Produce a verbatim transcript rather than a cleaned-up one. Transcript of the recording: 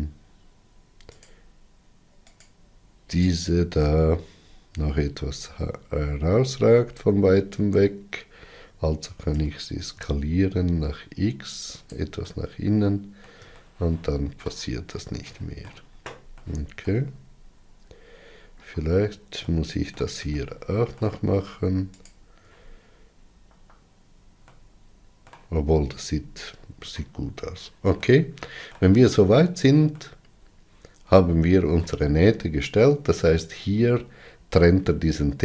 diese da noch etwas herausragt von weitem weg. Also kann ich sie skalieren nach x, etwas nach innen, und dann passiert das nicht mehr. Okay. Vielleicht muss ich das hier auch noch machen. Obwohl, das sieht, sieht gut aus. Okay, wenn wir soweit sind, haben wir unsere Nähte gestellt. Das heißt, hier trennt er diesen